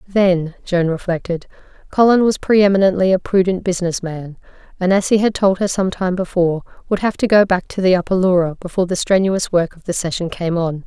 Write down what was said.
Then, Joan reflected, Colin was preeminently a prudent businessman, and as he had told her some time before, would have to go back to the Upper Leura before the strenuous work of the session came on.